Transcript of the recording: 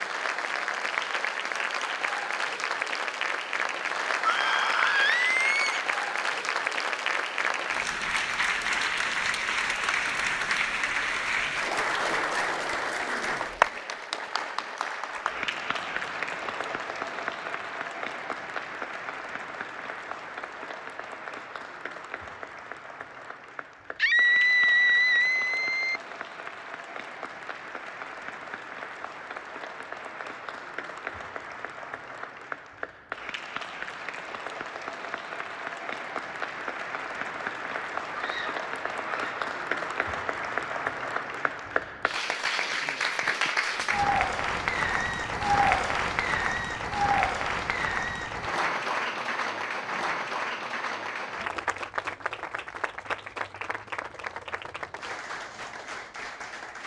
(no speech)